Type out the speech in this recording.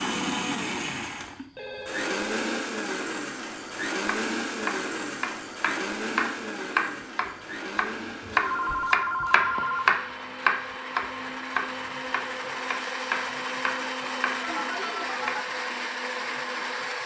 (no speech)